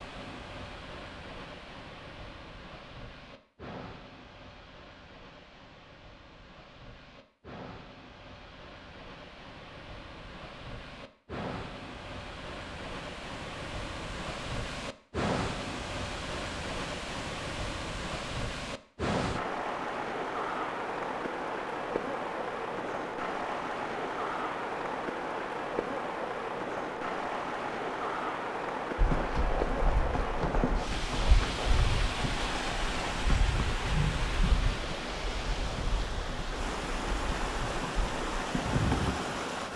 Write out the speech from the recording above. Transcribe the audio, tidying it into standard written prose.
(no speech)